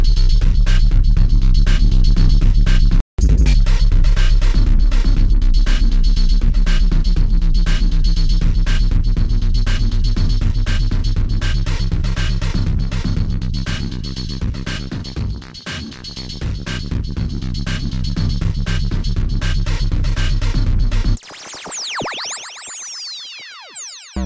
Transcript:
(no speech)